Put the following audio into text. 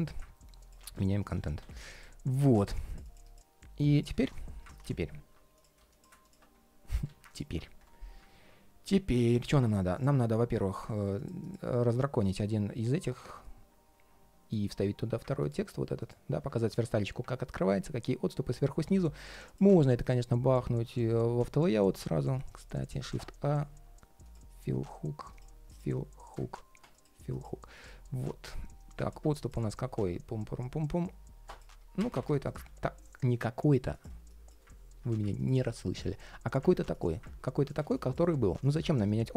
Меняем контент. Вот. И теперь. Что нам надо? Нам надо, во-первых, раздраконить один из этих и вставить туда второй текст, вот этот, да, показать версталечку, как открывается, какие отступы сверху, снизу. Можно это, конечно, бахнуть в автолейаут сразу. Кстати, Shift-A, fill hook. Вот. Так, отступ у нас какой? Пум-пум-пум-пум. Ну, какой-то, не какой-то. Вы меня не расслышали. А какой-то такой, который был. Ну зачем нам менять